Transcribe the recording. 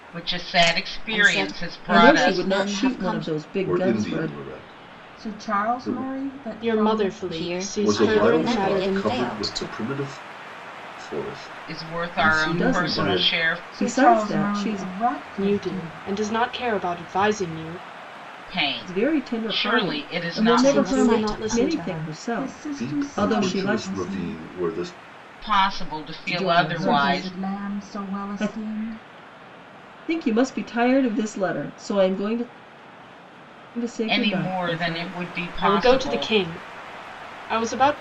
which a sad experience has brought us. Would not shoot one of those big guns, Fred. So Charles Murray, that your mother fleet sees further and shattered and failed with a primitive forest. Is worth our own personal share. Besides that, she's muted and does not care about advising you. Pain. It's very tender. Surely it is not anything herself. Although she likes where this possible to feel otherwise. I think you must be tired of this letter, so I am going to say any more than it would be possible. I would go to the king. I was about